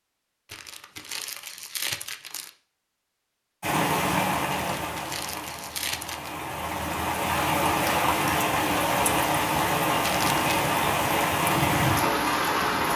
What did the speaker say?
(no speech)